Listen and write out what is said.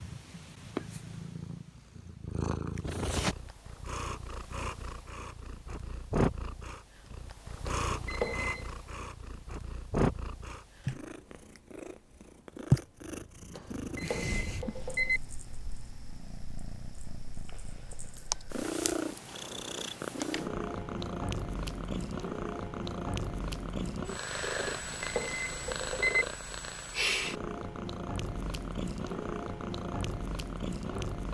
(no speech)